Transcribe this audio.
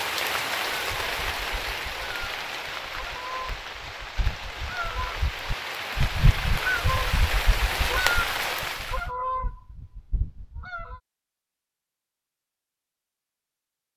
(no speech)